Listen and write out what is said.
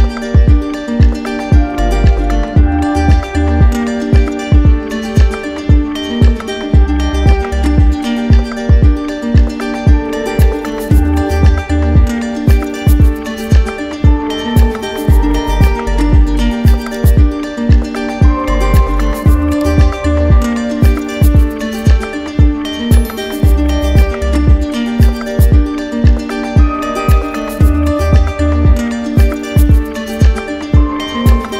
(no speech)